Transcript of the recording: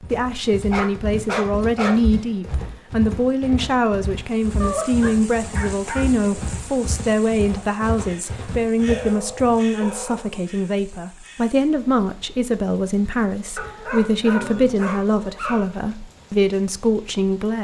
The ashes in many places were already knee-deep, and the boiling showers which came from the steaming breath of the volcano forced their way into the houses, bearing with them a strong and suffocating vapour. By the end of March, Isabel was in Paris, whither she had forbidden her lover to follow her. Vivid and scorching glare